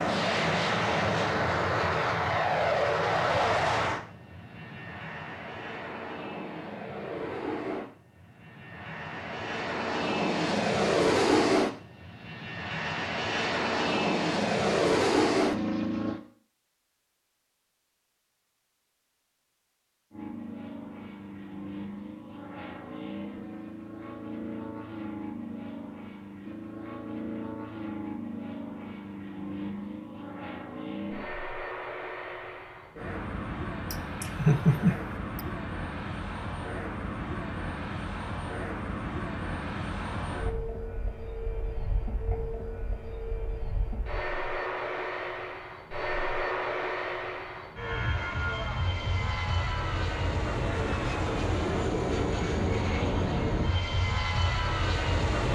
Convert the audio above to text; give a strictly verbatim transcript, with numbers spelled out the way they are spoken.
(no speech)